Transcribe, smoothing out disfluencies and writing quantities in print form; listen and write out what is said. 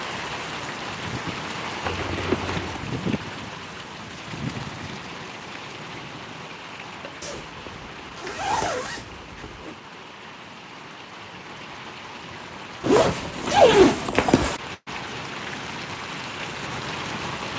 (no speech)